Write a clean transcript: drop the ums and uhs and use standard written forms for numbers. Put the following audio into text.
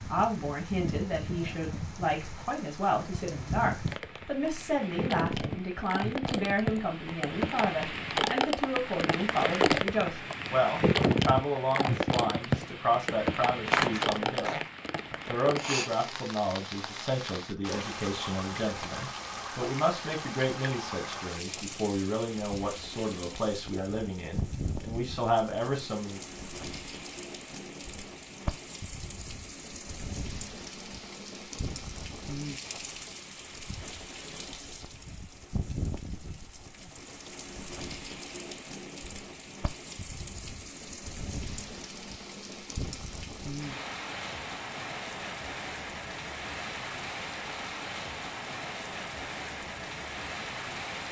Osborne hinted that he should like quite as well to sit in the dark, but Miss Sedley, laughing, declined to bear him company any farther, and the two accordingly followed Mr Joseph. "Well, we'll travel along this line just across that crowded street on the hill. Thorough geographical knowledge is essential to the education of a gentleman, but we must make a great many such journeys before we really know what sort of a place we are living in, and we shall have ever so many